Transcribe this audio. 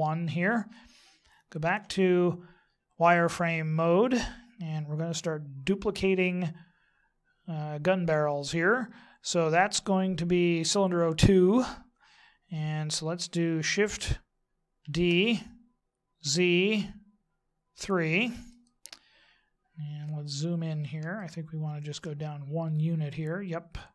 1 here. Go back to wireframe mode, and we're going to start duplicating gun barrels here. So that's going to be cylinder 02. And so let's do Shift D, Z, 3. And let's zoom in here. I think we want to just go down 1 unit here. Yep.